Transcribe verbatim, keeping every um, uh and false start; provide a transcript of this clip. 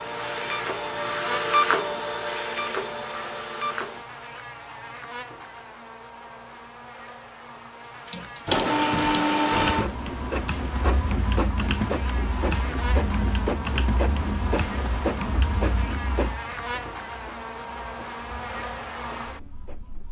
(no speech)